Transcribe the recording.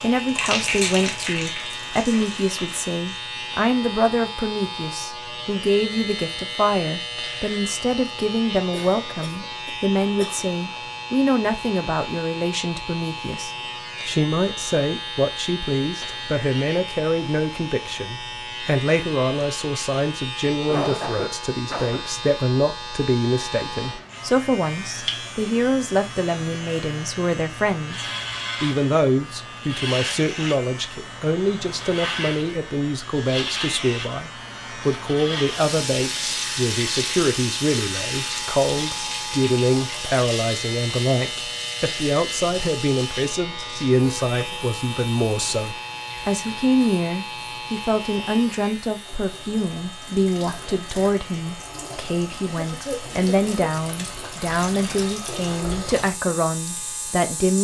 In every house they went to, Epimetheus would say, "I am the brother of Prometheus, who gave you the gift of fire." But instead of giving them a welcome, the men would say, "We know nothing about your relation to Prometheus." She might say what she pleased, but her manner carried no conviction, and later on I saw signs of general indifference to these pranks that were not to be mistaken. So for once, the heroes left the Lemnian maidens who were their friends. Even those who to my certain knowledge kept only just enough money at the musical banks to swear by, would call the other banks, where their securities really lay, cold, deadening, paralysing and the like. If the outside had been impressive, the inside was even more so. As he came near, he felt an undreamt-of perfume being wafted toward him. Cave he went, and then down until he came to Acheron, that dim